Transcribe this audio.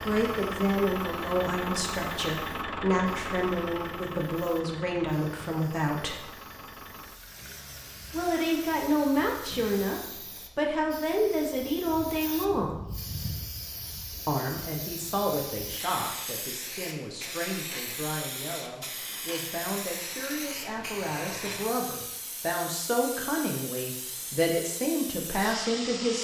Grape examined the low iron structure, now trembling with the blows rained on it from without. Well, it ain't got no mouth, sure enough. But how then does it eat all day long? And he saw with a shock that the skin was strangely dry and yellow, was bound a curious apparatus of rubber, bound so cunningly that it seemed to pass into his